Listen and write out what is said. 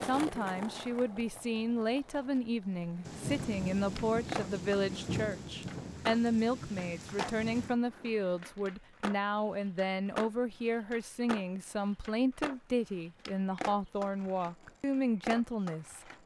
Sometimes she would be seen late of an evening, sitting in the porch of the village church, and the milkmaids returning from the fields would now and then overhear her singing some plaintive ditty in the hawthorn walk, assuming gentleness